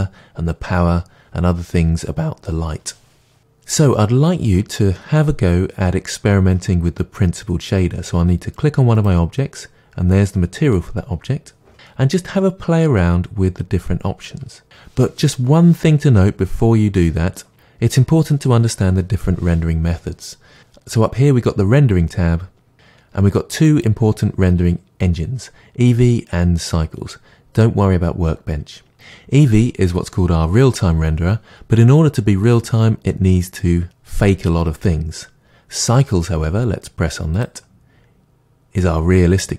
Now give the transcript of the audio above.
and the power and other things about the light. So I'd like you to have a go at experimenting with the principled shader. So I need to click on one of my objects, and there's the material for that object, and just have a play around with the different options. But just one thing to note before you do that, it's important to understand the different rendering methods. So up here we've got the rendering tab, and we've got two important rendering engines, Eevee and Cycles. Don't worry about Workbench. Eevee is what's called our real-time renderer, but in order to be real-time it needs to fake a lot of things. Cycles, however, let's press on that, is our realistic